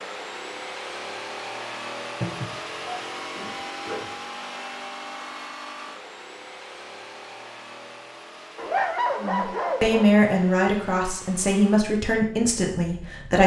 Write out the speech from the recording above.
Mare and ride across and say he must return instantly, that